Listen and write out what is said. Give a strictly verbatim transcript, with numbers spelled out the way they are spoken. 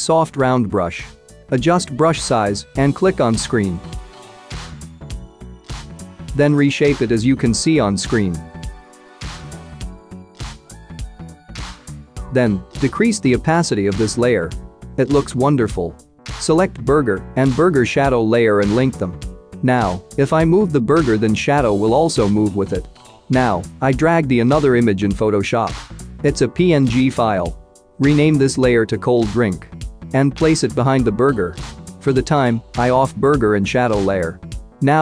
Soft round brush. Adjust brush size and click on screen. Then reshape it as you can see on screen. Then, decrease the opacity of this layer. It looks wonderful. Select burger and burger shadow layer and link them. Now, if I move the burger, then shadow will also move with it. Now, I drag the another image in Photoshop. It's a P N G file. Rename this layer to cold drink. And place it behind the burger. For the time, I off burger and shadow layer.